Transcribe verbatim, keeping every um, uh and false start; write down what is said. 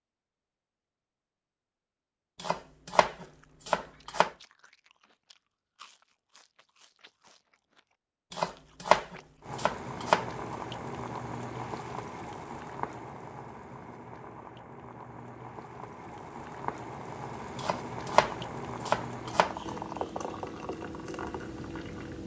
(no speech)